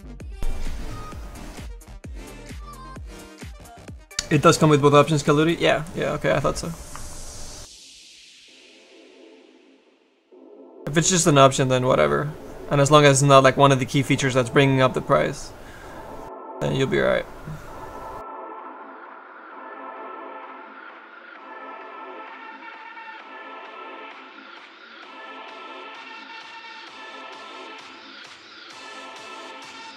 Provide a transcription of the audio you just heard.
It does come with both options, Kaludi? Yeah, okay, I thought so. If it's just an option, then whatever. And as long as it's not like one of the key features that's bringing up the price, then you'll be alright.